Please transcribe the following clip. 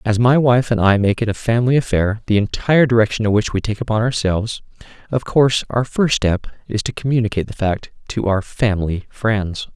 As my wife and I make it a family affair, the entire direction in which we take upon ourselves, of course, our first step is to communicate the fact to our family friends.